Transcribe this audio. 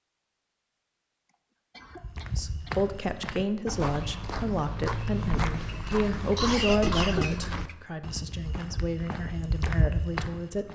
Old Ketch gained his lodge, unlocked it, and entered. "Here, open the door and let him out," cried Mrs. Jenkins, waving her hand imperatively towards it.